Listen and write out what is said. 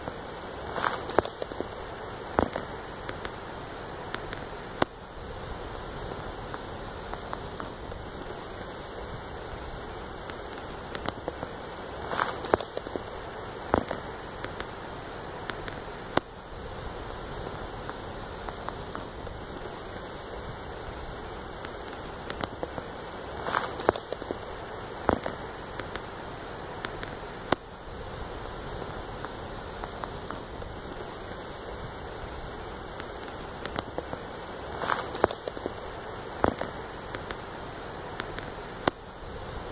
(no speech)